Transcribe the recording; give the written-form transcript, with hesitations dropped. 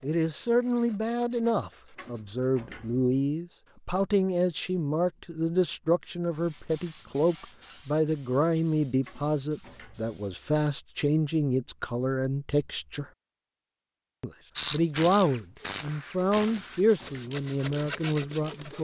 "It is certainly bad enough," observed Louise, pouting as she marked the destruction of her pretty cloak by the grimy deposit that was fast changing its color and texture. But he glowered and frowned fiercely when the American was brought before him.